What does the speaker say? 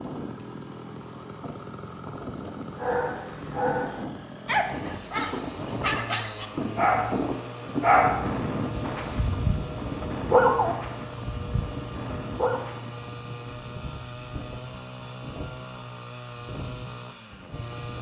(no speech)